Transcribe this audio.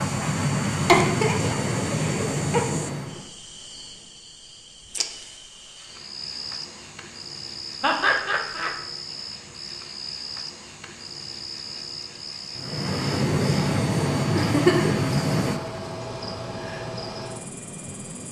(no speech)